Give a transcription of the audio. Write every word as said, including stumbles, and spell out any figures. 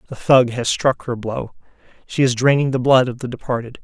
The thug has struck her blow. She is draining the blood of the departed.